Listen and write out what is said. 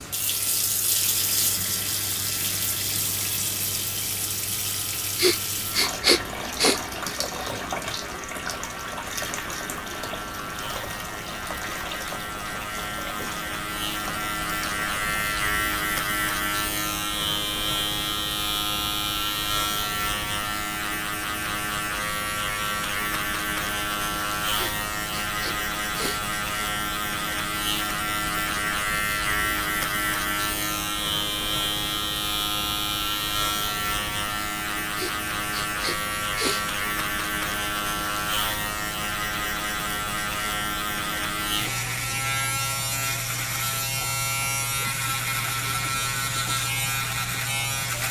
(no speech)